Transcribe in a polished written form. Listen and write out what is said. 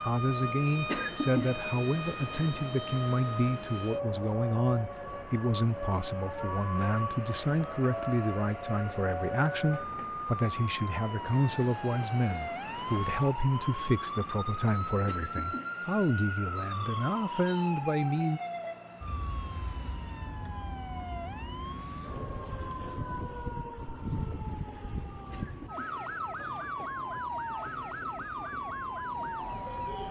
Others again said that however attentive the king might be to what was going on, it was impossible for one man to decide correctly the right time for every action, but that he should have a council of wise men who would help him to fix the proper time for everything. "I'll give you land enough, and by me..."